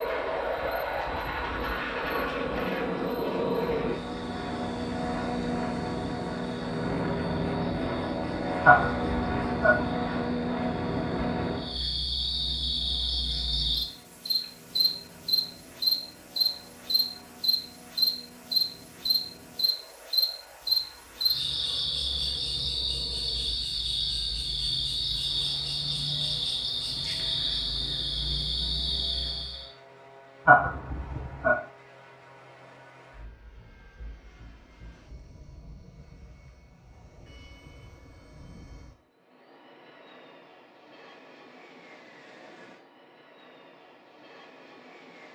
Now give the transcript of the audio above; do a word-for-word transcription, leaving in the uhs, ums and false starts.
(no speech)